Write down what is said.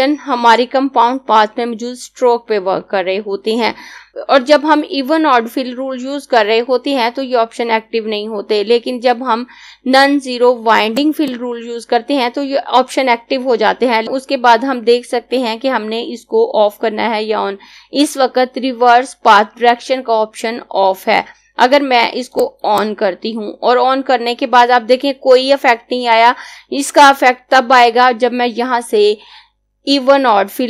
हमारी compound path में मौजूद स्ट्रोक पे वर्क कर रहे होते हैं, और जब हम even odd fill rule use कर रहे होते हैं तो ये ऑप्शन एक्टिव नहीं होते, लेकिन जब हम non zero winding fill rule use करते हैं तो ये ऑप्शन एक्टिव हो जाते हैं। उसके बाद हम देख सकते हैं कि हमने इसको ऑफ करना है या ऑन। इस वक्त रिवर्स पाथ डायरेक्शन का ऑप्शन ऑफ है। अगर मैं इसको ऑन करती हूँ और ऑन करने के बाद आप देखें कोई इफेक्ट नहीं आया, इसका इफेक्ट तब आएगा जब मैं यहाँ से इवन ऑड फिल